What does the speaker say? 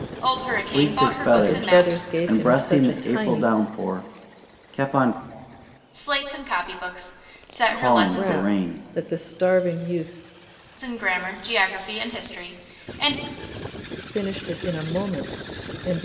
Old Hurricane bought her books and maps. And breasting the April downpour, kept on slates and copybooks, set her lessons in rain. At the starving youth. In grammar, geography, and history, and finished it in a moment.